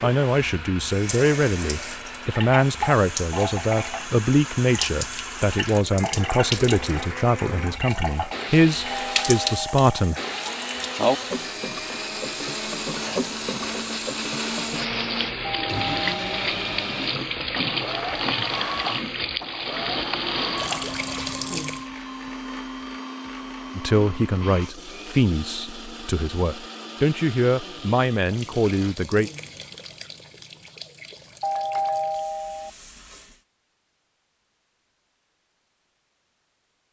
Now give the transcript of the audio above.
I know I should do so very readily, if a man's character was of that oblique nature that it was an impossibility to travel in his company. His is the Spartan. Oh. Until he can write finis to his work. Don't you hear my men call you the great...